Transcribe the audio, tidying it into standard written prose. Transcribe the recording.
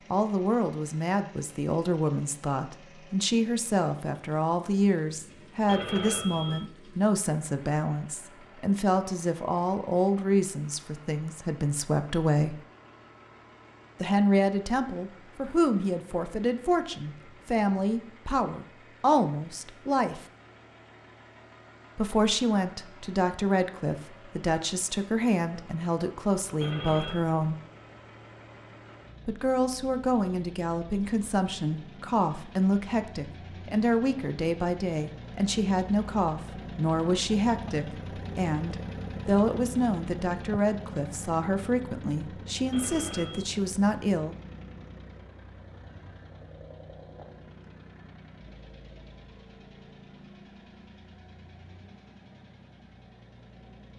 All the world was mad, was the older woman's thought, and she herself, after all the years, had, for this moment, no sense of balance, and felt as if all old reasons for things had been swept away. The Henrietta Temple, for whom he had forfeited fortune, family, power, almost life. Before she went to Dr. Redcliffe, the Duchess took her hand and held it closely in both her own. But girls who are going into galloping consumption cough and look hectic, and are weaker day by day, and she had no cough, nor was she hectic, and, though it was known that Dr. Redcliffe saw her frequently, she insisted that she was not ill.